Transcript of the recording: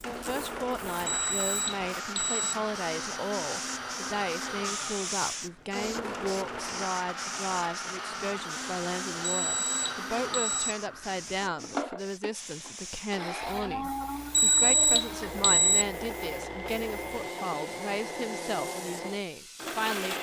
The first fortnight was made a complete holiday to all, the days being filled up with games, walks, rides, drives and excursions by land and water. The boat was turned upside down for the resistance of the canvas awning. With great presence of mind, the man did this, and getting a foothold, raised himself on his knee. Finally,